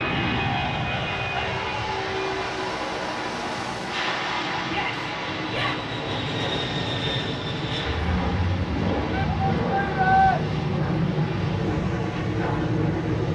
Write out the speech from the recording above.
(no speech)